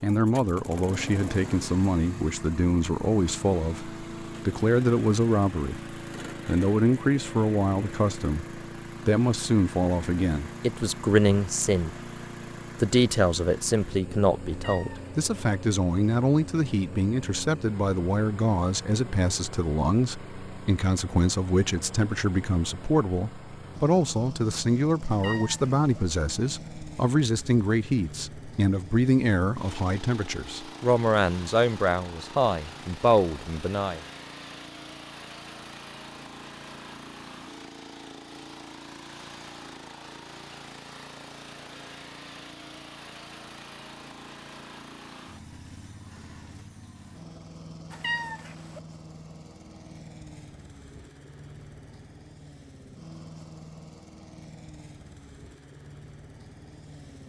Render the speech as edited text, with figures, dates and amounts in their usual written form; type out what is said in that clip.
and their mother, although she had taken some money, which the dunes were always full of, declared that it was a robbery, and though it increased for a while the custom, that must soon fall off again. It was grinning sin. The details of it simply cannot be told. This effect is owing not only to the heat being intercepted by the wire gauze as it passes to the lungs, in consequence of which its temperature becomes supportable, but also to the singular power which the body possesses of resisting great heats and of breathing air of high temperatures. Romoran's own brow was high and bold and benign.